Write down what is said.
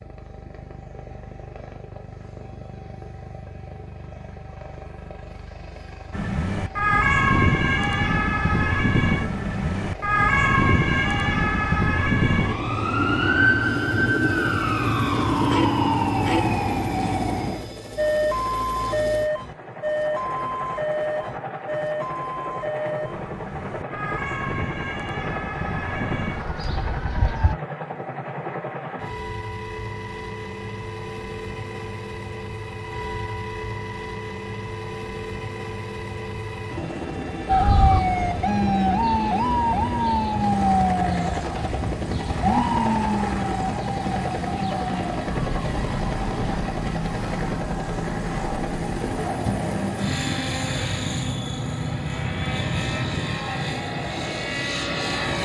(no speech)